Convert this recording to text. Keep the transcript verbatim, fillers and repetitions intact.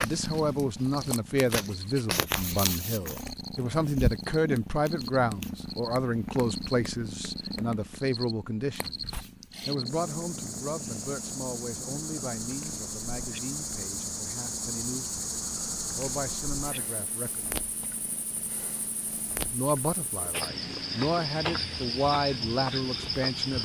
This, however, was not an affair that was visible from Bun Hill. It was something that occurred in private grounds or other enclosed places and under favorable conditions. It was brought home to Grubb and Bert Smallways only by means of the magazine page of the halfpenny newspaper or by cinematograph record. Nor butterfly light, nor had it the wide lateral expansion of